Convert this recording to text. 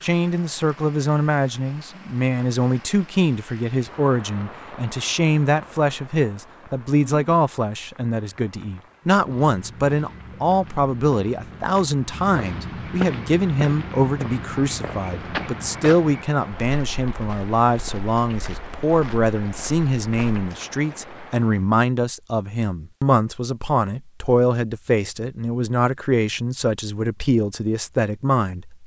Chained in the circle of his own imaginings, man is only too keen to forget his origin and to shame that flesh of his that bleeds like all flesh and that is good to eat. Not once, but in all probability 1,000 times, we have given him over to be crucified, but still we cannot banish him from our lives so long as his poor brethren sing his name in the streets and remind us of him. A month was upon it, toil had defaced it, and it was not a creation such as would appeal to the aesthetic mind.